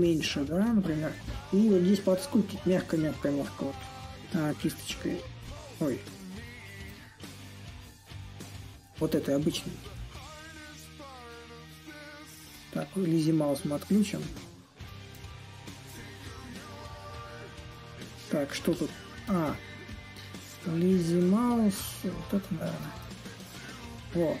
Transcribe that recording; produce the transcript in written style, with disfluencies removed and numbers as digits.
меньше, да, например. И вот здесь подскультить мягко-мягко вот кисточкой. Ой. Вот этой обычной. Так, Лизи Маус мы отключим. Так, что тут? Лизи Маус. Вот это, наверное. Во.